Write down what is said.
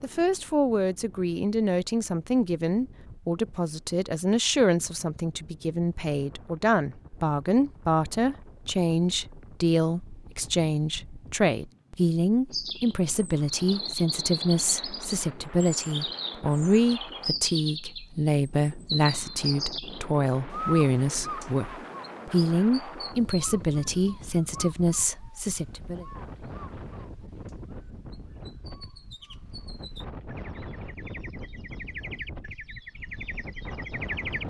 The first 4 words agree in denoting something given or deposited as an assurance of something to be given, paid, or done. Bargain, barter, change, deal, exchange, trade. Feeling, impressibility, sensitiveness, susceptibility. Ennui, fatigue, labour, lassitude, toil, weariness, work. Feeling, impressibility, sensitiveness, susceptibility.